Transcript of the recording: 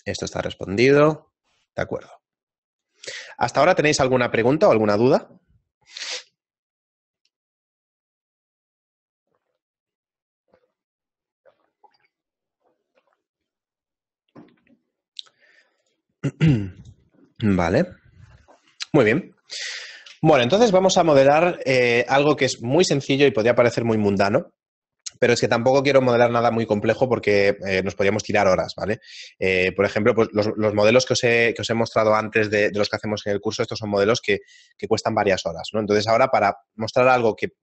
Esto está respondido. De acuerdo. ¿Hasta ahora tenéis alguna pregunta o alguna duda? Vale. Muy bien. Bueno, entonces vamos a modelar algo que es muy sencillo y podría parecer muy mundano, pero es que tampoco quiero modelar nada muy complejo porque nos podríamos tirar horas, ¿vale? Por ejemplo, pues los modelos que os he mostrado antes de los que hacemos en el curso, estos son modelos que cuestan varias horas, ¿no? Entonces, ahora para mostrar algo que